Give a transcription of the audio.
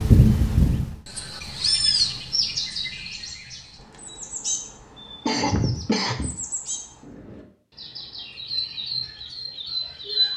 (no speech)